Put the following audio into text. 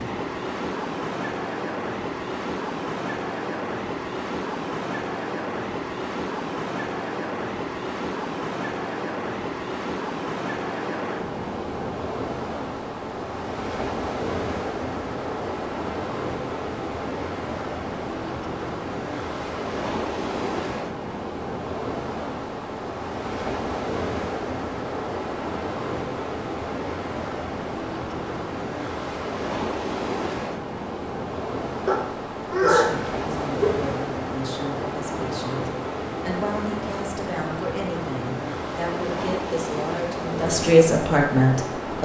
His strength was on the floor, the strength of his patience. And while he cast about for anything that would give this large, industrious apartment